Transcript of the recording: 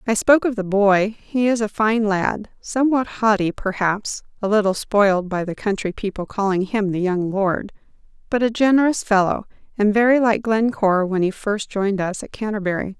I spoke of the boy. He is a fine lad, somewhat haughty perhaps, a little spoiled by the country people calling him the young lord, but a generous fellow, and very like Glencore when he first joined us at Canterbury.